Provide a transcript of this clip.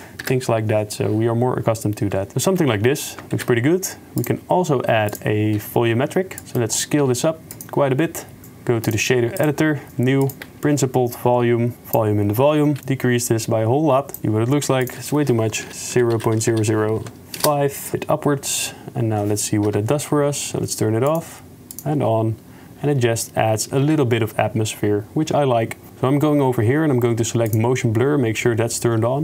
things like that. So we are more accustomed to that. So something like this looks pretty good. We can also add a volumetric. So let's scale this up quite a bit. Go to the shader editor, new, principled volume, volume in the volume. Decrease this by a whole lot. See what it looks like. It's way too much. 0.005, hit upwards. And now let's see what it does for us. So let's turn it off and on. And it just adds a little bit of atmosphere, which I like. So I'm going over here and I'm going to select motion blur, make sure that's turned on.